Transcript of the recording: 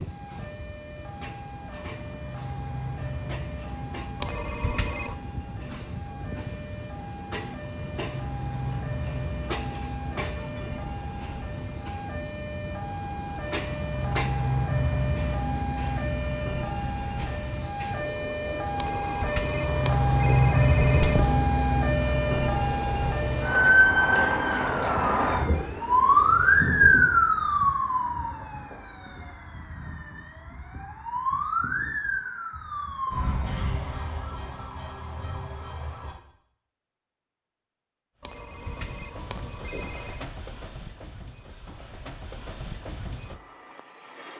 (no speech)